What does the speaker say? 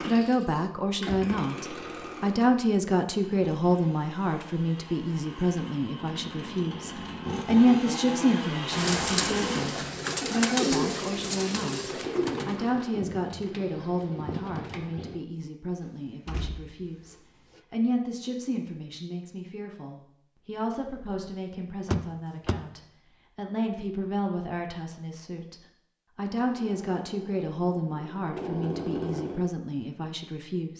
Should I go back, or should I not? I doubt he has got too great a hold on my heart for me to be easy presently, if I should refuse. And yet this gipsy information makes me fearful. Should I go back, or should I not? I doubt he has got too great a hold on my heart for me to be easy presently, if I should refuse. And yet this gipsy information makes me fearful. He also proposed to make him presents on that account. At length he prevailed with Aretas in his suit. I doubt he has got too great a hold on my heart for me to be easy presently, if I should refuse.